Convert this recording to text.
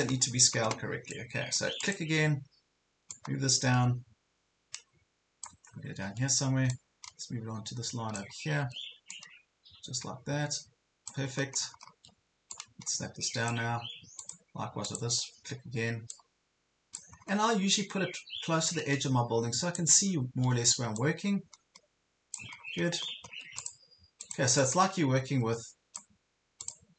need to be scaled correctly. Okay, so click again, move this down, put it down here somewhere. Let's move it on to this line over here, just like that. Perfect. Let's snap this down now. Likewise with this, click again. And I'll usually put it close to the edge of my building so I can see more or less where I'm working. Good. Okay, so it's like you're working with